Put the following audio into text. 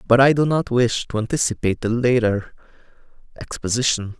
but I do not wish to anticipate the later exposition.